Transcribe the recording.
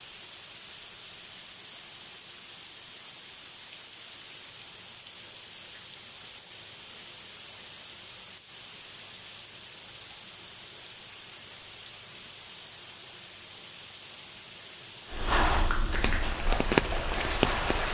(no speech)